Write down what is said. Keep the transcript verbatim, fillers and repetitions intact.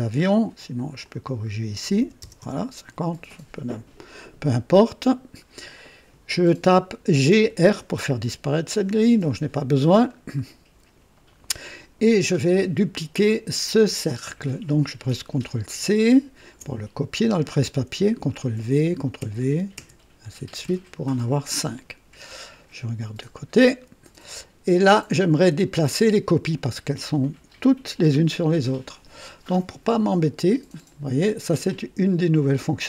Avion, sinon je peux corriger ici, voilà, cinquante, peu, peu importe. Je tape G R pour faire disparaître cette grille, dont je n'ai pas besoin. Et je vais dupliquer ce cercle. Donc je presse contrôle C pour le copier dans le presse-papier, contrôle V, contrôle V, ainsi de suite, pour en avoir cinq. Je regarde de côté. Et là, j'aimerais déplacer les copies parce qu'elles sont toutes les unes sur les autres. Donc pour ne pas m'embêter, vous voyez, ça c'est une des nouvelles fonctionnalités.